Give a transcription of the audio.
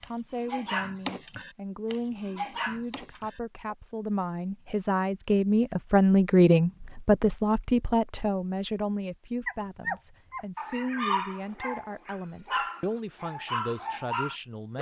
Conseil rejoined me, and gluing his huge copper capsule to mine, his eyes gave me a friendly greeting. But this lofty plateau measured only a few fathoms, and soon we re-entered our element. We only function those traditional